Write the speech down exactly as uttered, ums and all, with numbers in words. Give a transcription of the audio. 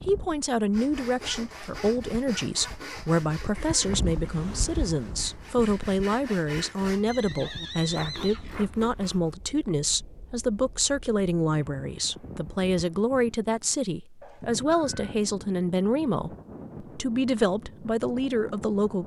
He points out a new direction for old energies, whereby professors may become citizens. Photoplay libraries are inevitable, as active, if not as multitudinous, as the book-circulating libraries. The play is a glory to that city, as well as to Hazleton and Ben Remo, to be developed by the leader of the local